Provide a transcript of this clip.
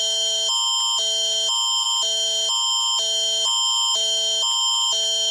(no speech)